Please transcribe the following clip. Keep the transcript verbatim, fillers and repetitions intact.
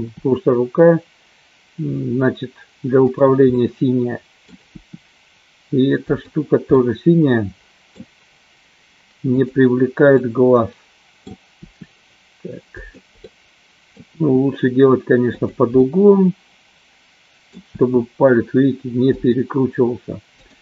курсор рука, значит, для управления синяя. И эта штука тоже синяя, не привлекает глаз. Так. Ну, лучше делать, конечно, под углом, чтобы палец, видите, не перекручивался.